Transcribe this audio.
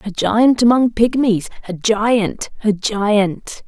A giant among pygmies. A giant. A giant.